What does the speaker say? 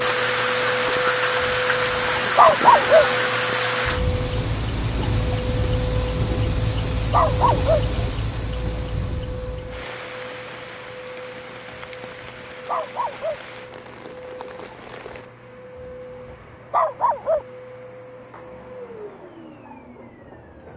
(no speech)